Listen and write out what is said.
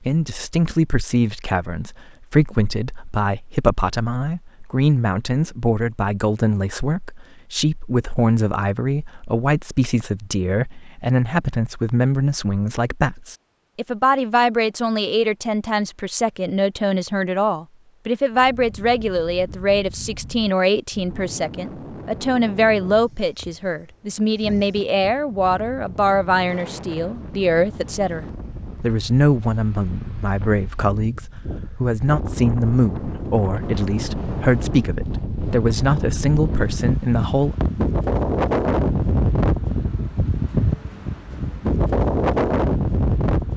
indistinctly perceived caverns frequented by hippopotami, green mountains bordered by golden lacework, sheep with horns of ivory, a white species of deer, and inhabitants with membranous wings like bats. If a body vibrates only 8 or 10 times per second, no tone is heard at all. But if it vibrates regularly at the rate of 16 or 18 per second, a tone of very low pitch is heard. This medium may be air, water, a bar of iron or steel, the earth, etc. There is no one among you, my brave colleagues, who has not seen the moon, or, at least, heard speak of it. There was not a single person in the whole